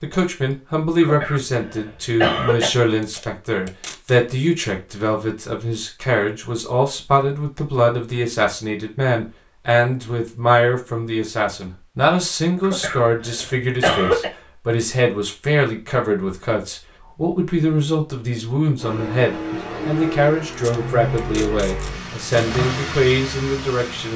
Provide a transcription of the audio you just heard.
The coachman humbly represented to Monsieur l'Inspecteur that the Utrecht velvet of his carriage was all spotted with the blood of the assassinated man, and with mire from the assassin. Not a single scar disfigured his face, but his head was fairly covered with cuts. What would be the result of these wounds on the head? And the carriage drove rapidly away, ascending the quays in the direction